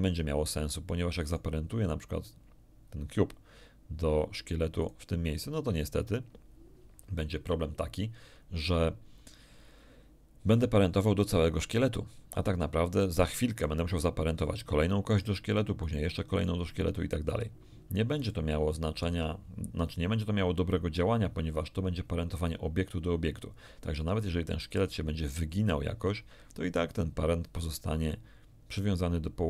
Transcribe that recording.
będzie miało sensu, ponieważ jak zaparentuję na przykład ten cube do szkieletu w tym miejscu, no to niestety będzie problem taki, że będę parentował do całego szkieletu, a tak naprawdę za chwilkę będę musiał zaparentować kolejną kość do szkieletu, później jeszcze kolejną do szkieletu i tak dalej. Nie będzie to miało znaczenia, nie będzie to miało dobrego działania, ponieważ to będzie parentowanie obiektu do obiektu. Także nawet jeżeli ten szkielet się będzie wyginał jakoś, to i tak ten parent pozostanie przywiązany do połowy